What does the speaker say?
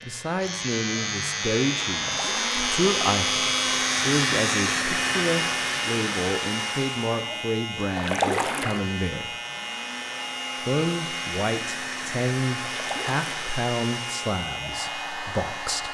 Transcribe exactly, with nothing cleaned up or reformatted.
Besides naming his berry trees, Tour Eiffel serves as a picturesque label and trademark for a brand of camembert. Thin, white, tangy, half-pound slabs, boxed.